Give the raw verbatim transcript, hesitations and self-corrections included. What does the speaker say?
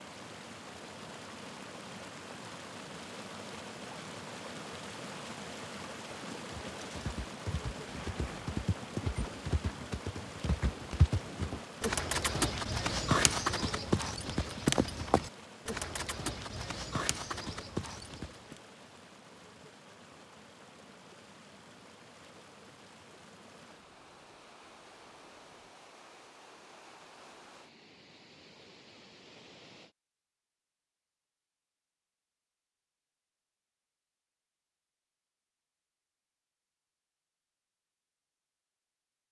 (no speech)